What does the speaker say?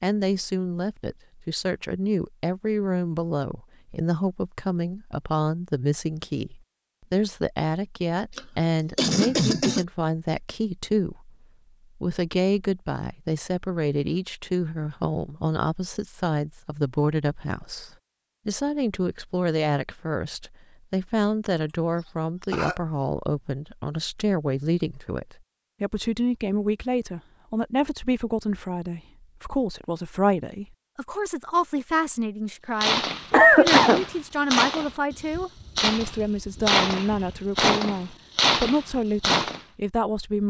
and they soon left it to search anew every room below in the hope of coming upon the missing key. There's the attic yet, and maybe we can find that key too." With a gay goodbye, they separated, each to her home on opposite sides of the boarded-up house. Deciding to explore the attic first, they found that a door from the upper hall opened on a stairway leading to it. The opportunity came a week later, on that never-to-be-forgotten Friday. Of course it was a Friday. "Of course it's awfully fascinating," she cried. "Can you teach John and Michael to fly too?" Then Mr. and Mrs. Darling and Nana to recall now, but not so little, if that was to be